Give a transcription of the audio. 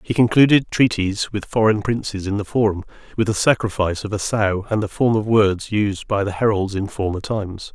He concluded treaties with foreign princes in the Forum, with the sacrifice of a sow and the form of words used by the heralds in former times.